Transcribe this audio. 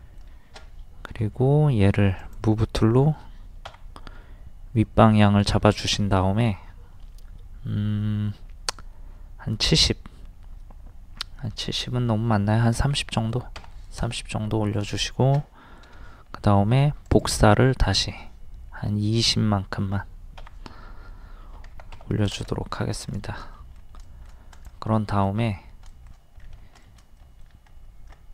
그리고 얘를 무브 툴로 윗방향을 잡아 주신 다음에 한 70은 너무 많나요? 한 30 정도? 30 정도 올려주시고, 그 다음에 복사를 다시 한 20만큼만 올려주도록 하겠습니다. 그런 다음에